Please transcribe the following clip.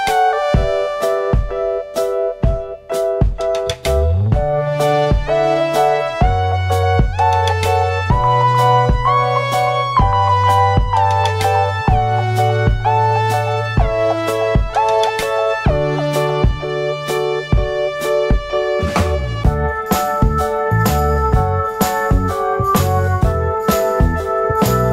(no speech)